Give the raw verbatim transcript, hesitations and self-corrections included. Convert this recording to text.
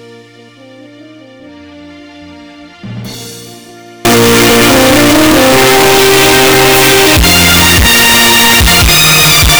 (no speech)